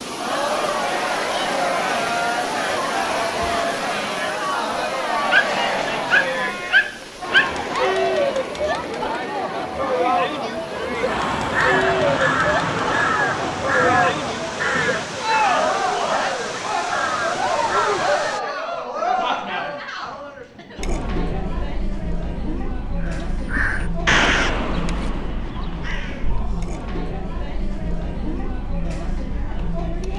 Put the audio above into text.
(no speech)